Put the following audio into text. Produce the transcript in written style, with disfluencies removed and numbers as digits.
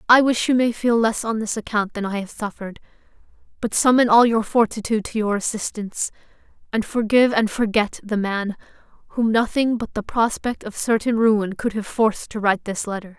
I wish you may feel less on this account than I have suffered, but summon all your fortitude to your assistance, and forgive and forget the man whom nothing but the prospect of certain ruin could have forced to write this letter.